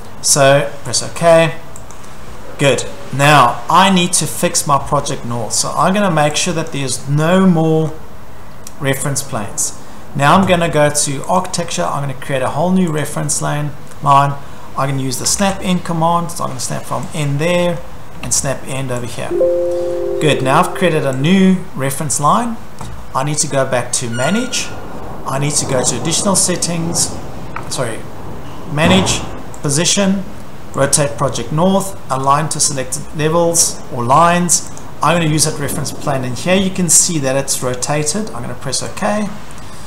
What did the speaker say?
So press OK. Good. Now I need to fix my project north, so I'm going to make sure that there's no more reference planes. Now I'm going to go to architecture. I'm going to create a whole new reference line. I'm going to use the snap end command, so I'm going to snap from end there and snap end over here. Good. Now I've created a new reference line. I need to go back to manage. I need to go to additional settings, manage, position, rotate project north, align to selected levels or lines. I'm going to use that reference plane, and here you can see that it's rotated. I'm going to press OK.